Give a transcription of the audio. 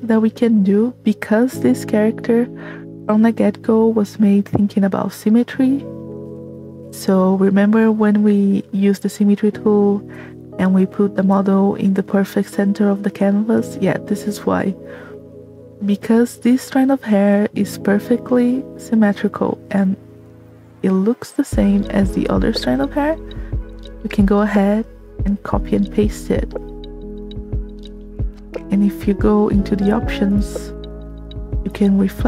that we can do, because this character from the get-go was made thinking about symmetry. So remember when we used the symmetry tool and we put the model in the perfect center of the canvas? Yeah, this is why. Because this strand of hair is perfectly symmetrical and it looks the same as the other strand of hair, we can go ahead and copy and paste it. And if you go into the options, you can reflect